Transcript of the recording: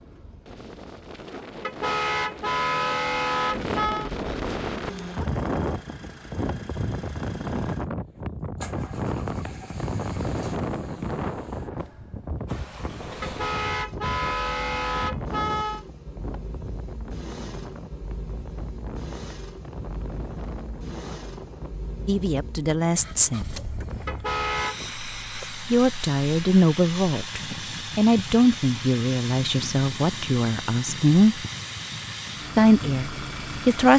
TV up to the last set. You're tired and overwrought, and I don't think you realize yourself what you are asking. Kind Air, you trust